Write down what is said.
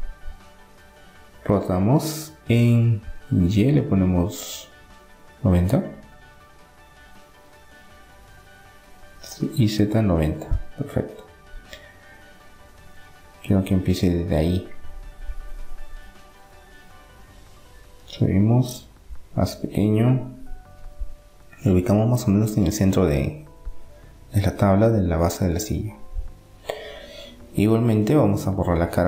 Rotamos en Y, le ponemos 90 y Z 90. Perfecto. Quiero que empiece desde ahí. Subimos más pequeño. Lo ubicamos más o menos en el centro de la tabla, de la base de la silla. Igualmente vamos a borrar la cara